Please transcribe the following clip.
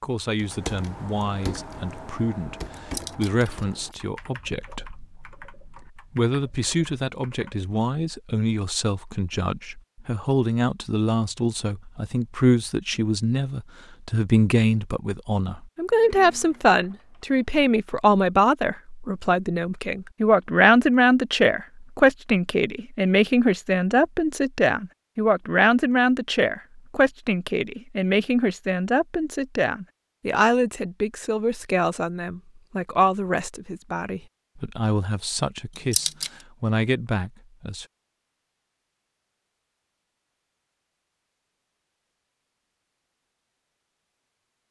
Of course, I use the term wise and prudent with reference to your object. Whether the pursuit of that object is wise, only yourself can judge. Her holding out to the last also, I think, proves that she was never to have been gained but with honour. I'm going to have some fun, to repay me for all my bother, replied the Gnome King. He walked round and round the chair, questioning Katy, and making her stand up and sit down. He walked round and round the chair, questioning Katy, and making her stand up and sit down. The eyelids had big silver scales on them, like all the rest of his body. But I will have such a kiss when I get back as